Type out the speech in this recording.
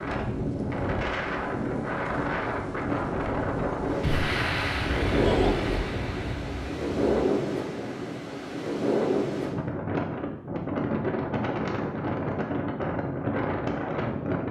(no speech)